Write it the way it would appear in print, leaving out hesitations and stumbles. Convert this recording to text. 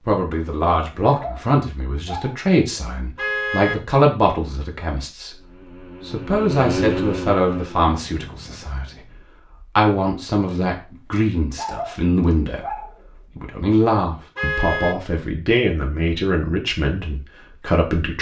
Probably the large block in front of me was just a trade sign, like the coloured bottles at a chemist's. Suppose I said to a fellow of the Pharmaceutical Society, "I want some of that green stuff in the window." He would only laugh. Pop off every day in the major in Richmond and cut up into